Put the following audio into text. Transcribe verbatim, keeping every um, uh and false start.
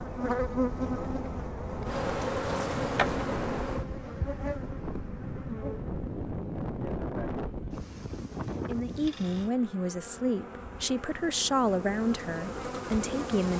In the evening, when he was asleep, she put her shawl around her, and taking the